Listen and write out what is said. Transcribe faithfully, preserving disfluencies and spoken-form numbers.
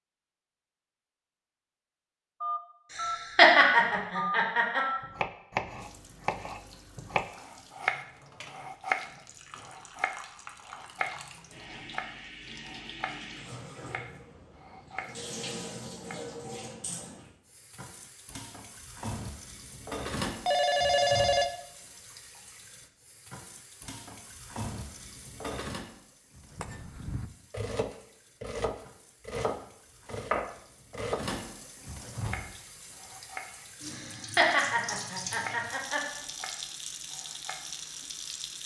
(no speech)